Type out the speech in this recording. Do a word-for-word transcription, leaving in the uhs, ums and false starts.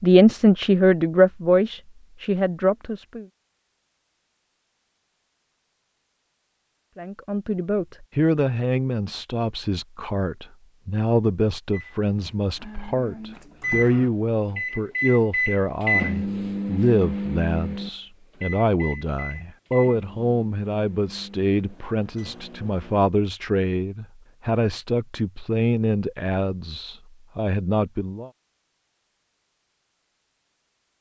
The instant she heard the gruff voice, she had dropped her spoon. Plank onto the boat. Here the hangman stops his cart. Now the best of friends must part. Fare you well, for ill fare I. Live, lads, and I will die. Oh, at home had I but stayed, prenticed to my father's trade, had I stuck to plane and adze, I had not been lost.